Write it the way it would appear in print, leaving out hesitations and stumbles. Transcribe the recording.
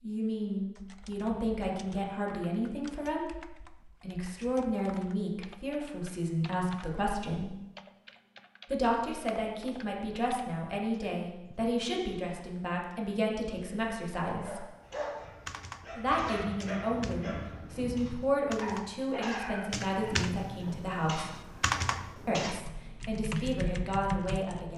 You mean, you don't think I can get hardly anything for him? An extraordinarily meek, fearful Susan asked the question. The doctor said that Keith might be dressed now any day, that he should be dressed in fact, and began to take some exercise. That evening in her own room, Susan pored over the 2 inexpensive magazines that came to the house. First, and his fever had gone away up again.